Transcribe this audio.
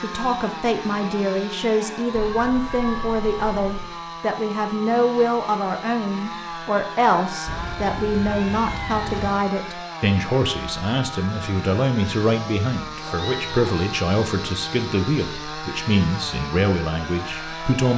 The talk of fate, my dearie, shows either one thing or the other, that we have no will of our own, or else that we know not how to guide it. Change horses. I asked him if he would allow me to ride behind, for which privilege I offered to skid the wheel, which means, in railway language, put on